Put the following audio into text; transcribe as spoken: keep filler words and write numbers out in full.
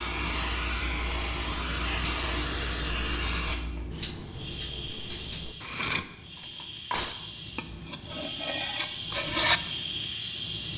(no speech)